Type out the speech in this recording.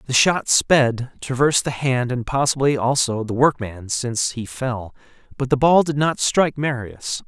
The shot sped, traversed the hand and possibly also the workman, since he fell, but the ball did not strike Marius.